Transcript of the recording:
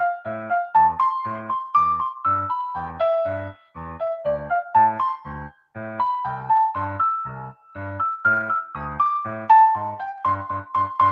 (no speech)